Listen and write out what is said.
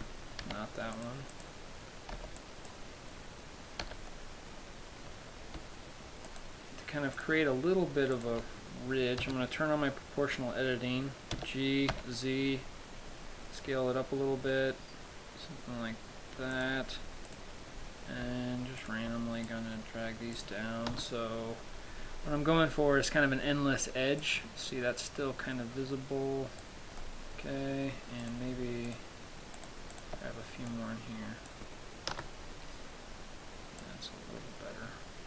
Not that one. To kind of create a little bit of a ridge, I'm going to turn on my proportional editing. G, Z, scale it up a little bit, something like that. And just randomly going to drag these down. So what I'm going for is kind of an endless edge. See, that's still kind of visible. Okay, and maybe grab a few more in here. That's a little better.